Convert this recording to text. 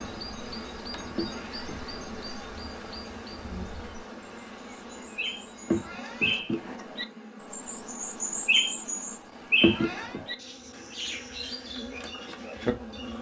(no speech)